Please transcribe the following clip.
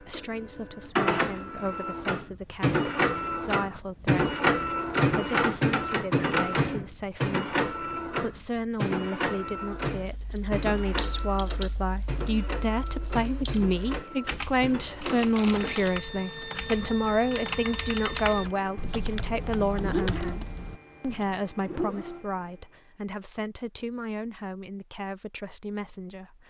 A strange sort of smile came over the face of the Count at this direful threat, as if he fancied in that case he was safe enough. But Sir Norman luckily did not see it, and heard only the suave reply. "You dare to play with me?" exclaimed Sir Norman, furiously. "Then to morrow, if things do not go on well, we can take the law in our own hands. I her as my promised bride, and have sent her to my own home in the care of a trusty messenger.